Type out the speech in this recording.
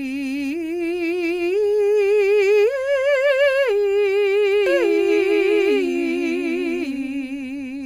(no speech)